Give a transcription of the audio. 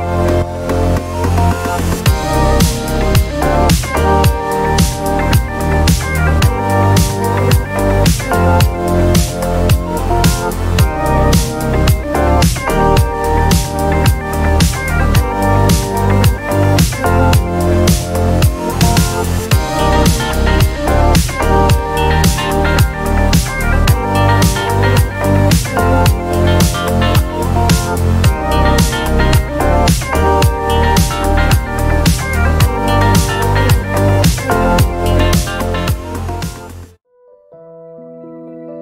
(no speech)